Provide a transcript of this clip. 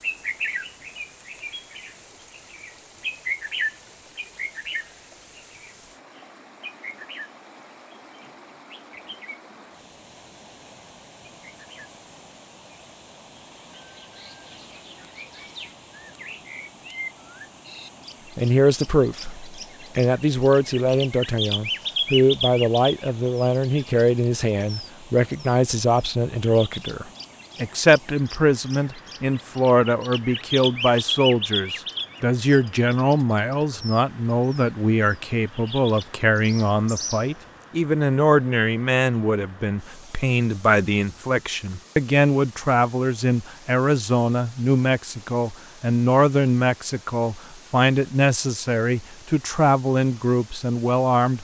And here is the proof." And at these words he led in D'Artagnan, who, by the light of the lantern he carried in his hand, recognized his obstinate interlocutor. "Accept imprisonment in Florida or be killed by soldiers. Does your General Miles not know that we are capable of carrying on the fight? Even an ordinary man would have been pained by the infliction. Again would travelers in Arizona, New Mexico, and northern Mexico find it necessary to travel in groups and well-armed